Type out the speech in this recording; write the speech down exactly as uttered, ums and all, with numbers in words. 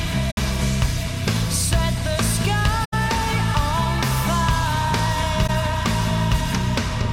(no speech)